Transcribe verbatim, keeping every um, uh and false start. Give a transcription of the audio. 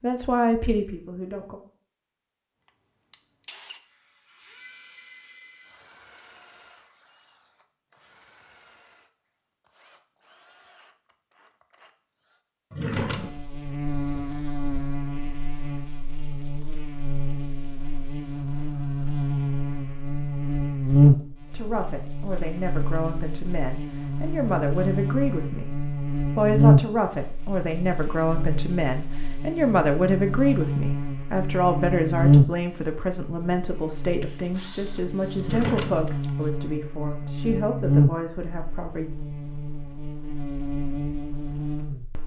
That's why I pity people who don't go. To rough it, or they never grow up into men, and your mother would have agreed with me. Boys ought to rough it, or they never grow up into men, and your mother would have agreed with me. After all, betters are to blame for the present lamentable state of things just as much as gentlefolk. I was to be formed. She hoped that the boys would have proper